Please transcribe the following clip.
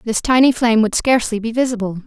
this tiny flame would scarcely be visible.